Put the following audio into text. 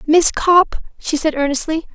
"Miss Copp," she said earnestly,